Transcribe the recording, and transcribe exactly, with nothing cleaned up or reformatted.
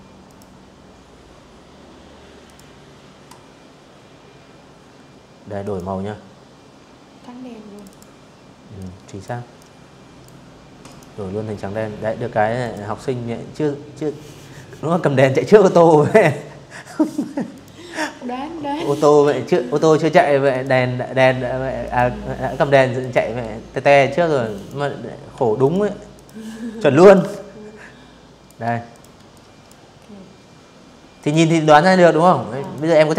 Để đổi màu nhá. Trắng đen luôn. Ừ, chính xác. Đổi luôn thành trắng đen. Đấy, được cái học sinh chưa chưa nó cầm đèn chạy trước ô tô vậy. Đoán đoán. Ô tô vậy chưa ô tô chưa chạy vậy đèn đèn à, cầm đèn chạy vậy tè tè trước rồi mà khổ đúng ấy. Chuẩn luôn. Đây. Thì nhìn thì đoán ra được đúng không? Bây giờ em có thể